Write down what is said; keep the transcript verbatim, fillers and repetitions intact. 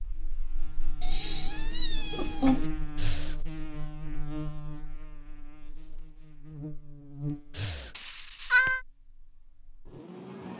(no speech)